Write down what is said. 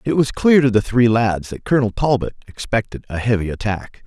It was clear to the three lads that Colonel Talbot expected a heavy attack.